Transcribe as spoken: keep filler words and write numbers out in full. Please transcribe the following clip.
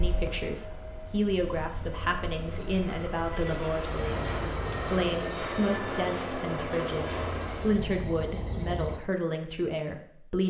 pictures, heliographs of happenings in and about the laboratories. Flame, smoke dense and turgid, splintered wood, metal hurtling through air, bleeding